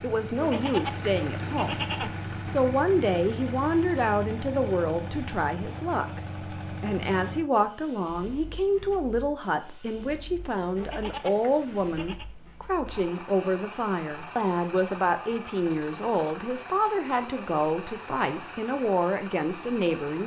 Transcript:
It was no use staying at home, so one day he wandered out into the world to try his luck, and as he walked along he came to a little hut in which he found an old woman crouching over the fire. When the lad was about 18 years old his father had to go to fight in a war against a neighboring